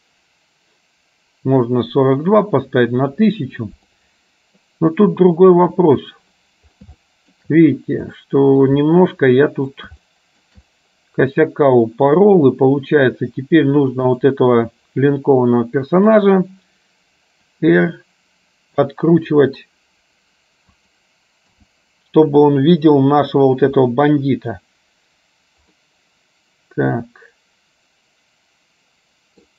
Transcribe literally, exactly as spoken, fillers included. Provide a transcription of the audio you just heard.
Можно сорок два поставить на тысячу. Но тут другой вопрос. Видите, что немножко я тут косяка упорол. И получается, теперь нужно вот этого линкованного персонажа R откручивать, чтобы он видел нашего вот этого бандита. Так.